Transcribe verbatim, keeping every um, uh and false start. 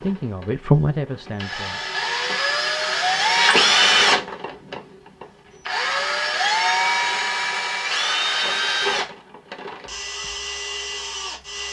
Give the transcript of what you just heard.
thinking of it from whatever standpoint.